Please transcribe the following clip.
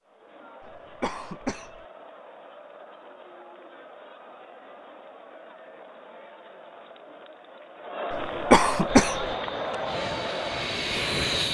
(no speech)